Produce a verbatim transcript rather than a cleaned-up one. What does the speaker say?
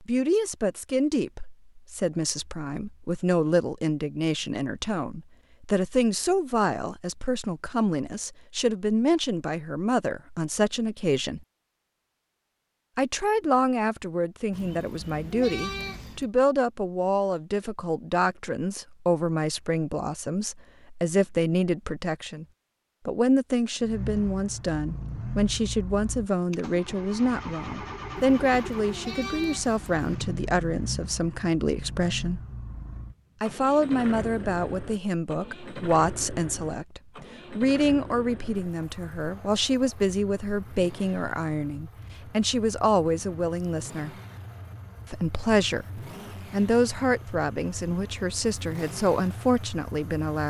"Beauty is but skin deep," said Missus Prime, with no little indignation in her tone, that a thing so vile as personal comeliness should have been mentioned by her mother on such an occasion. I tried long afterward, thinking that it was my duty to build up a wall of difficult doctrines over my spring blossoms, as if they needed protection. But when the thing should have been once done, when she should once have owned that Rachel was not wrong, then gradually she could bring herself round to the utterance of some kindly expression. I followed my mother about with the hymn book, Watts and Select, reading or repeating them to her while she was busy with her baking or ironing, and she was always a willing listener. And pleasure, and those heart-throbbings in which her sister had so unfortunately been allowed